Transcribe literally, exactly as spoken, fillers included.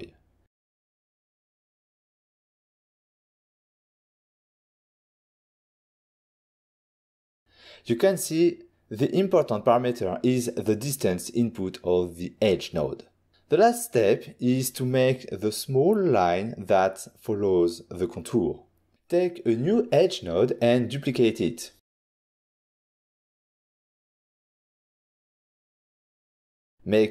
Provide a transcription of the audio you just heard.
You can see the important parameter is the distance input of the edge node. The last step is to make the small line that follows the contour. Take a new edge node and duplicate it. Make